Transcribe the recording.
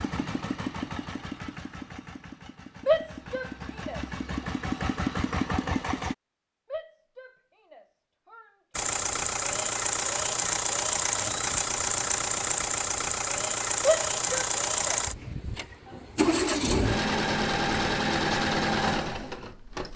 (no speech)